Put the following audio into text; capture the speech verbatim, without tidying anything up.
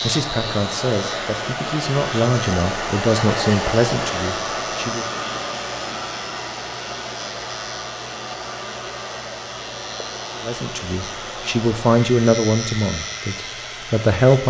Missus Packard says that if it is not large enough or does not seem pleasant to you, she will... pleasant to you, she will find you another one tomorrow. But, but the help